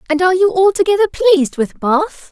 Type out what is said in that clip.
And are you altogether pleased with Bath?